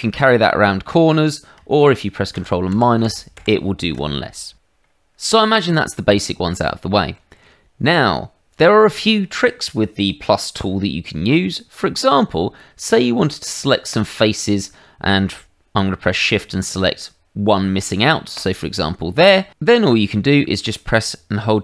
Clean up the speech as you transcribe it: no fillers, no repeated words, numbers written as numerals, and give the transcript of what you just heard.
can carry that around corners, or if you press Control and minus, it will do one less. So I imagine that's the basic ones out of the way. Now, there are a few tricks with the plus tool that you can use. For example, say you wanted to select some faces, and I'm going to press Shift and select one missing out, so for example there, then all you can do is just press and hold